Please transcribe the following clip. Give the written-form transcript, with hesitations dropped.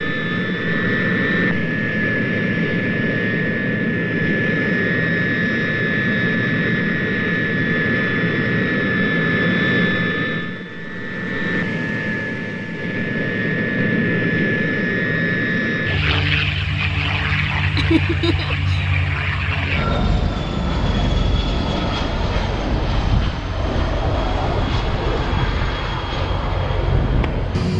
(no speech)